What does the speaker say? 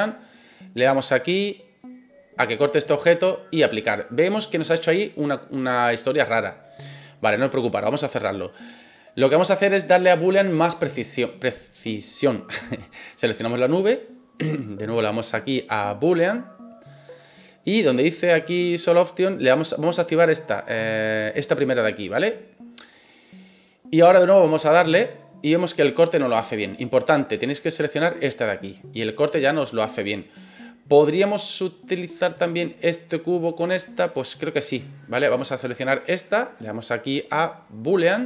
Le damos aquí a que corte este objeto y aplicar. Vemos que nos ha hecho ahí una historia rara. Vale, no os preocupéis, vamos a cerrarlo. Lo que vamos a hacer es darle a Boolean más precisión. Seleccionamos la nube. De nuevo le damos aquí a Boolean. Y donde dice aquí Solo Option, vamos a activar esta primera de aquí, ¿vale? Y ahora de nuevo vamos a darle y vemos que el corte no lo hace bien. Importante, tenéis que seleccionar esta de aquí. Y el corte ya nos lo hace bien. ¿Podríamos utilizar también este cubo con esta? Pues creo que sí, ¿vale? Vamos a seleccionar esta, le damos aquí a Boolean.